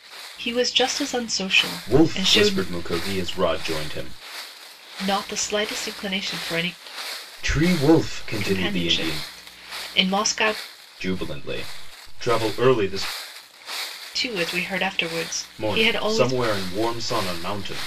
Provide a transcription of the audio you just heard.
He was just as unsocial. Wolf, and whispered Mukoki as Rod joined him. Not the slightest inclination for any... Tree Wolf, continued the Indian. In Moscow... Jubilantly. Travel early this... Too, as we heard afterwards. Morning, he had always... somewhere in warm sun on mountain.